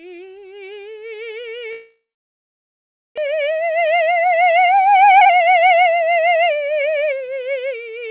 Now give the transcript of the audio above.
(no speech)